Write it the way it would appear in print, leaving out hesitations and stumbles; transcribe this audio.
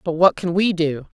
But what can we do?